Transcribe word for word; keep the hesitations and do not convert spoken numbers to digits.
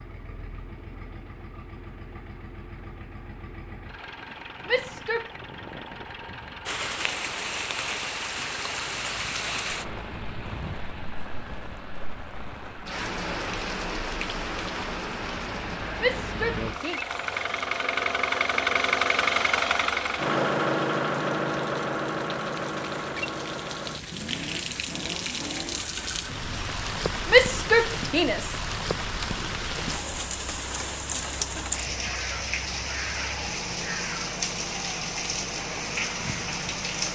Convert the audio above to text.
Mister Mister Okay. Mister Penis.